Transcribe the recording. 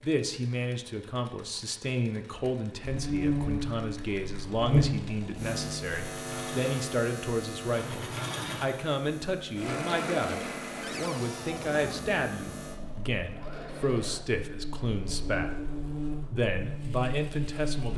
This he managed to accomplish, sustaining the cold intensity of Quintana's gaze as long as he deemed it necessary. Then he started towards his rifle. "I come and touch you, my God. One would think I had stabbed you." Again, froze stiff as Clune spat. Then, by infinitesimal